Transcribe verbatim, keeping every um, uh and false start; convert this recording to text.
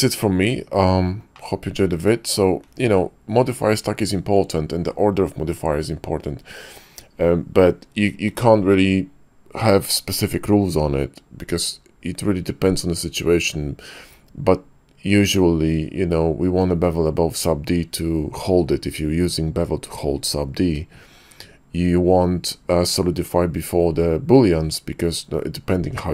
it from me. Um, hope you enjoyed the vid. So, you know, modifier stack is important and the order of modifier is important. Um, but you, you can't really have specific rules on it because it really depends on the situation. But usually, you know, we want a bevel above sub D to hold it. If you're using bevel to hold sub D, you want uh, solidify before the booleans because uh, depending how